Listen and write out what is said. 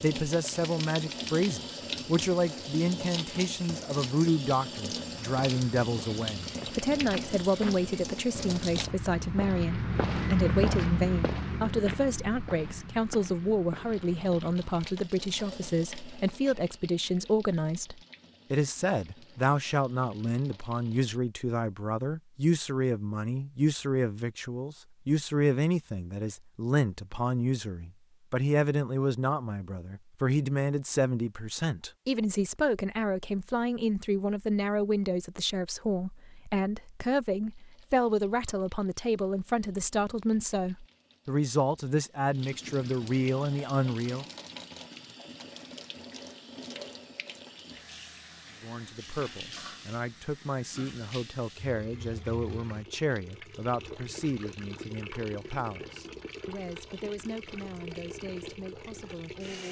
They possess several magic phrases, which are like the incantations of a voodoo doctor driving devils away. The 10 knights had Robin waited at the trysting place for sight of Marion, and had waited in vain. After the first outbreaks, councils of war were hurriedly held on the part of the British officers, and field expeditions organised. It is said, "Thou shalt not lend upon usury to thy brother, usury of money, usury of victuals, usury of anything that is lent upon usury." But he evidently was not my brother, for he demanded 70%. Even as he spoke, an arrow came flying in through one of the narrow windows of the sheriff's hall, and, curving, fell with a rattle upon the table in front of the startled Monceux. The result of this admixture of the real and the unreal, born to the purple, and I took my seat in the hotel carriage as though it were my chariot, about to proceed with me to the imperial palace. But there was no canal in those days to make possible an all-war